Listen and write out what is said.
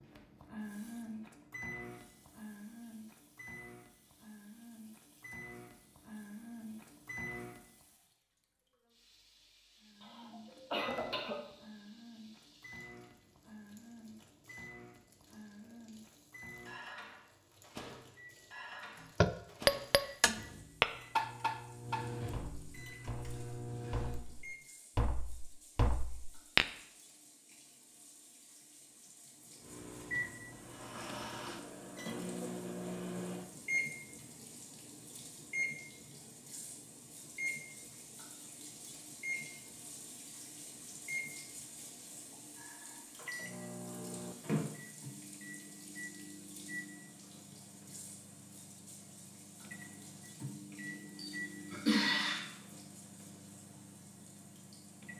(no speech)